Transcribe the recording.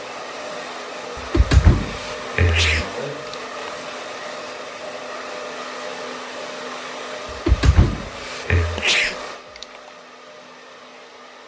(no speech)